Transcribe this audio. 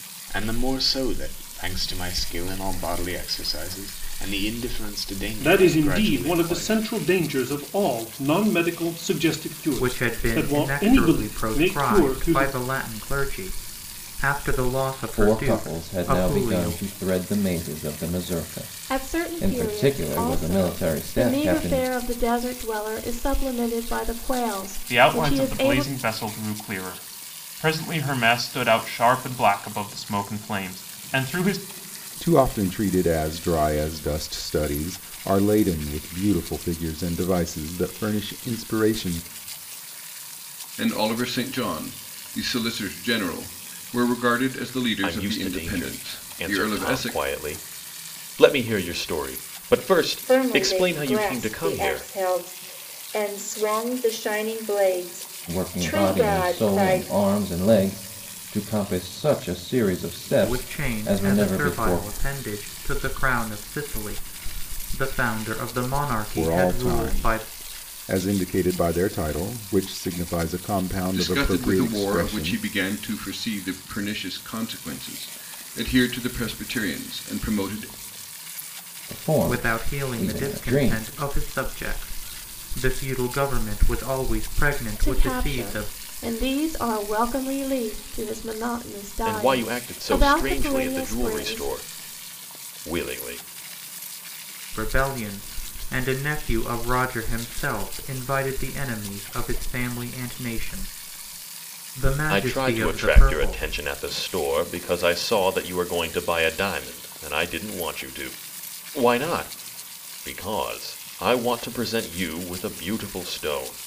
and the more so that, thanks to my skill in all bodily exercises, and the indifference to danger... That is indeed one of the central dangers of all non-medical suggestive cures, which had been inexorably proscribed by the Latin clergy. After the loss of her Duke, 4 couples had now begun to thread the mazes of the Mazurka. At certain periods, in particular with the military staff captain, the meager fare of the desert dweller is supplemented by the quails. The outlines of the blazing vessel grew clearer. Presently her mast stood out sharp and black above the smoke and flames, and through his... Too often treated as dry as dust studies, are laden with beautiful figures and devices that furnish inspiration. And Oliver St. John, the Solicitor General, were regarded as the leaders of the Independents. The Earl of Essex quietly. Let me hear your story. But first, explain how you came to come here. And swung the shining blades. Working body and soul and arms and legs to compass such a series of steps as were never before. Appendage to the crown of Sicily. The founder of the monarchy had ruled by... as indicated by their title, which signifies a compound of appropriate expression. Disgusted with the war of which he began to foresee the pernicious consequences, adhered to the Presbyterians and promoted without healing the discontent of his subjects. The feudal government was always pregnant with the seeds of... And these are a welcome relief to his monotonous diet. And why you acted so strangely at the jewelry store. Willingly. Rebellion. And a nephew of Roger himself invited the enemies of his family and nation. The majesty I tried to attract your attention at the store because I saw that you were going to buy a diamond, and I didn't want you to. Why not? Because I want to present you with a beautiful stone.